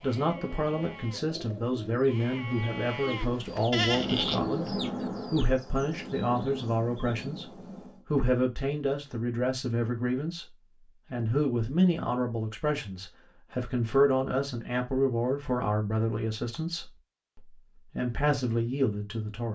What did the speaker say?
Does not the Parliament consist of those very men who have ever opposed all war with Scotland, who have punished the authors of our oppressions, who have obtained us the redress of every grievance, and who, with many honorable expressions, have conferred on us an ample reward for our brotherly assistance? And passively yielded to the Tories.